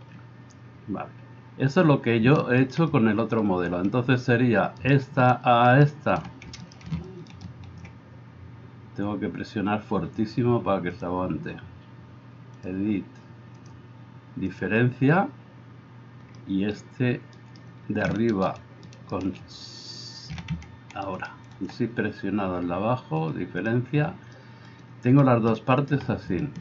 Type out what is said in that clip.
Vale. Eso es lo que yo he hecho con el otro modelo. Entonces sería esta a esta. Tengo que presionar fuertísimo para que se aguante. Edit. Diferencia. Y este de arriba con... Ahora. Si presionado el de abajo. Diferencia. Tengo las dos partes así.